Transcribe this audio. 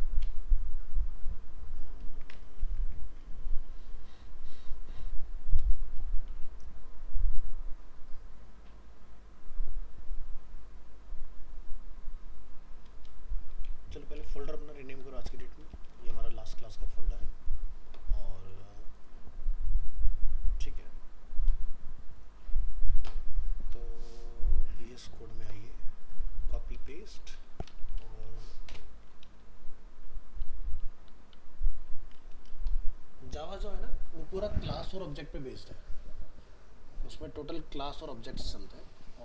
चलो पहले फोल्डर अपना रीनेम करो आज की डेट में। ये हमारा लास्ट क्लास का फोल्डर है और ठीक है, तो VS कोड में आइए, कॉपी पेस्ट और जावा जो है ना वो पूरा क्लास और ऑब्जेक्ट पे बेस्ड है, उसमें टोटल क्लास और ऑब्जेक्ट्स चलते हैं।